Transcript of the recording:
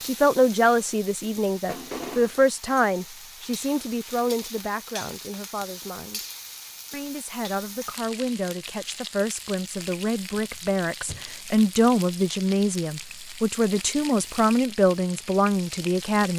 She felt no jealousy this evening that, for the first time, she seemed to be thrown into the background in her father's mind. He craned his head out of the car window to catch the first glimpse of the red brick barracks and dome of the gymnasium, which were the two most prominent buildings belonging to the academy.